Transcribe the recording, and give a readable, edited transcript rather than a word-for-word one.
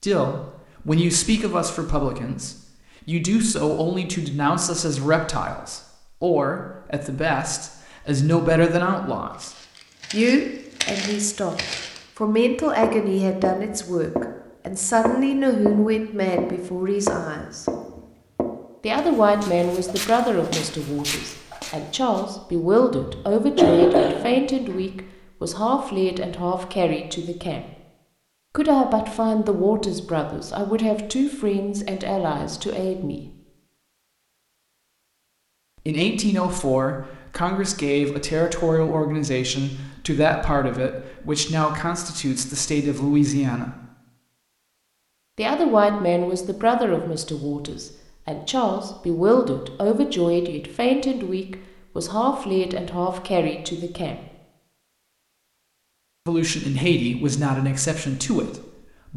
Still, when you speak of us Republicans, you do so only to denounce us as reptiles, or, at the best, as no better than outlaws. You, and he stopped, for mental agony had done its work, and suddenly Nahoon went mad before his eyes. The other white man was the brother of Mr. Waters, and Charles, bewildered, overjoyed, and faint and weak, was half led and half carried to the camp. Could I but find the Waters brothers, I would have 2 friends and allies to aid me. In 1804, Congress gave a territorial organization to that part of it which now constitutes the state of Louisiana. The other white man was the brother of Mr. Waters, and Charles, bewildered, overjoyed, yet faint and weak, was half led and half carried to the camp. The revolution in Haiti was not an exception to it,